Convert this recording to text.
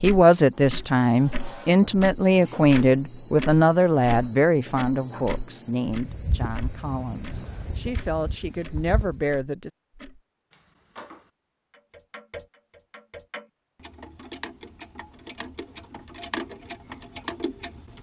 He was at this time intimately acquainted with another lad very fond of books named John Collins. She felt she could never bear the